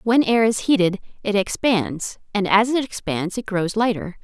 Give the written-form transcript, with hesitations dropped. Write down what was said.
When air is heated, it expands, and as it expands, it grows lighter.